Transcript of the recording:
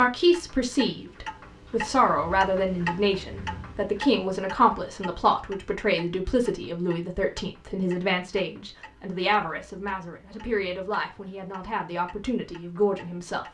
Marquise perceived, with sorrow rather than indignation, that the king was an accomplice in the plot which betrayed the duplicity of Louis XIII in his advanced age, and the avarice of Mazarin at a period of life when he had not had the opportunity of gorging himself